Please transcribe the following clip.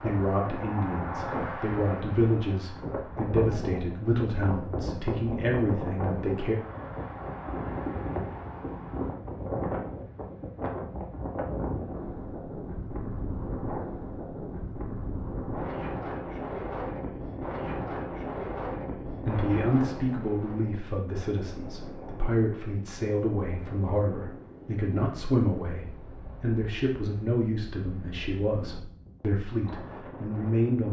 They robbed Indians. They robbed villages. They devastated little towns, taking everything that they cared. And to the unspeakable relief of the citizens, the pirate fleet sailed away from the harbor. They could not swim away, and their ship was of no use to them as she was. Their fleet, and remained on